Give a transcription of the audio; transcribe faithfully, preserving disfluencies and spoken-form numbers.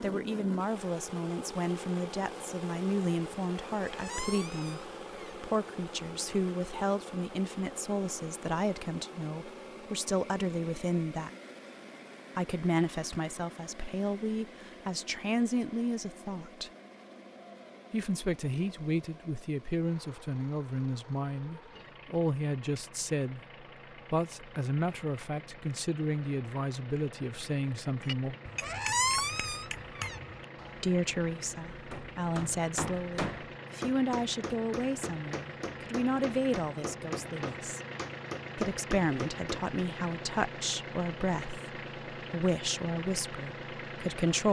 There were even marvelous moments when, from the depths of my newly informed heart, I pitied them. Poor creatures who, withheld from the infinite solaces that I had come to know, were still utterly within that. I could manifest myself as palely, as transiently as a thought. Chief Inspector Heat waited with the appearance of turning over in his mind all he had just said, but, as a matter of fact, considering the advisability of saying something more. Dear Teresa, Alan said slowly, if you and I should go away somewhere, could we not evade all this ghostliness? That experiment had taught me how a touch or a breath, a wish or a whisper, could control